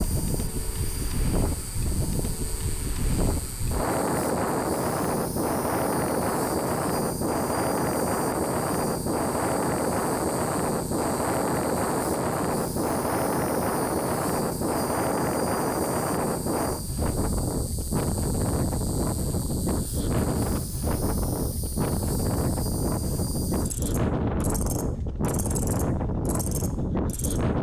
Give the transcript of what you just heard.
(no speech)